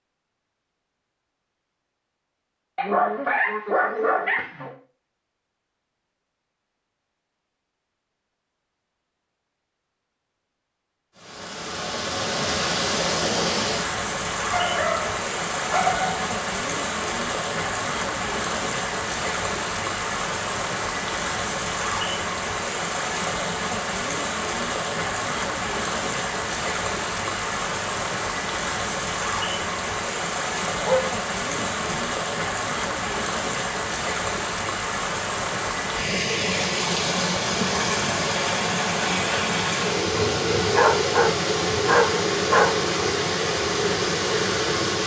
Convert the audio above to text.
(no speech)